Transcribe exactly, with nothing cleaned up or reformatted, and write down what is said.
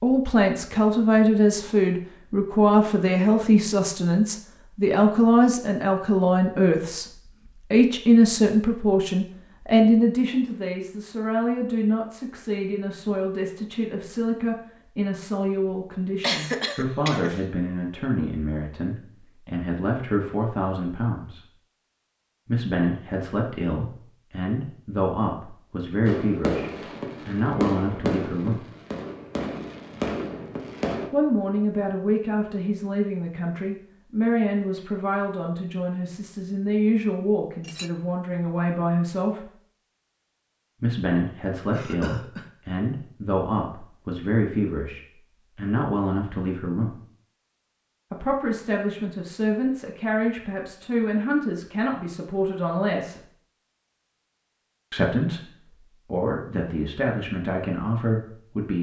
All plants cultivated as food require for their healthy sustenance the alkalis and alkaline earths, each in a certain proportion, and in addition to these, the Cerealia do not succeed in a soil destitute of silica in a soluble condition. Her father had been an attorney in Meryton, and had left her four thousand pounds. Miss Bennet had slept ill, and, though up, was very feverish, and not well enough to leave her room. One morning, about a week after his leaving the country, Marianne was prevailed on to join her sisters in their usual walk instead of wandering away by herself. Miss Bennet had slept ill, and, though up, was very feverish, and not well enough to leave her room. A proper establishment of servants, a carriage, perhaps two, and hunters cannot be supported on less. Acceptance, or that the establishment I can offer would be